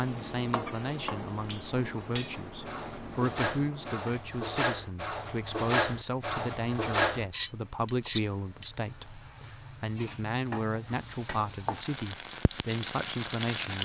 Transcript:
find the same inclination among the social virtues, for it behooves the virtuous citizen to expose himself to the danger of death for the public weal of the state. And if man were a natural part of the city, then such inclination